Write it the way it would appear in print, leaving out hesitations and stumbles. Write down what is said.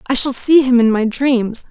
I shall see him in my dreams.